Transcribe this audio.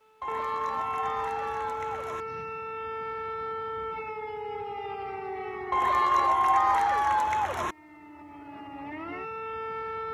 (no speech)